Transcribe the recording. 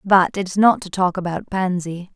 But it's not to talk about Pansy.